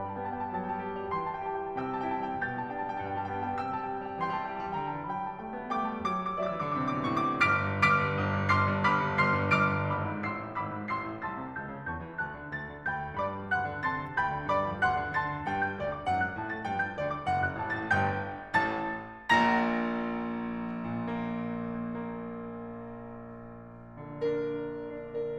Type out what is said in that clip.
(no speech)